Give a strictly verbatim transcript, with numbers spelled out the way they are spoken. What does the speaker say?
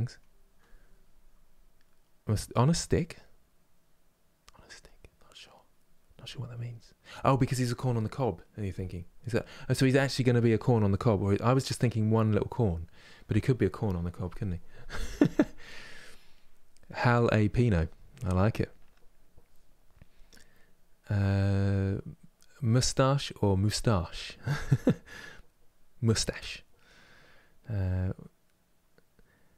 On a stick? On a stick. Not sure. Not sure what that means. Oh, because he's a corn on the cob. And you're thinking, is that? Oh, so he's actually going to be a corn on the cob. Or I was just thinking one little corn, but he could be a corn on the cob, couldn't he? Jalapeno. I like it. Uh, mustache or moustache? Mustache. Uh,